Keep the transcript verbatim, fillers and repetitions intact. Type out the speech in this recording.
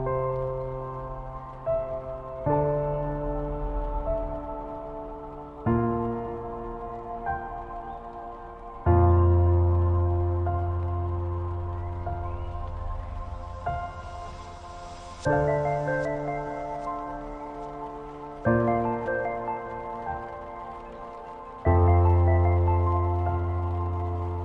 (no speech)